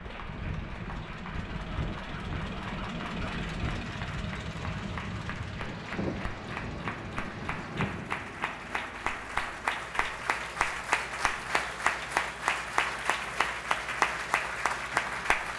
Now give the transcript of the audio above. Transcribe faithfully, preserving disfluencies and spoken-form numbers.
(no speech)